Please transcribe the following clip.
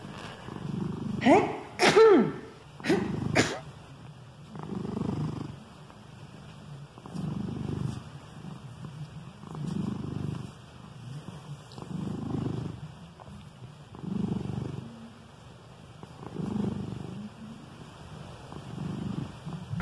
(no speech)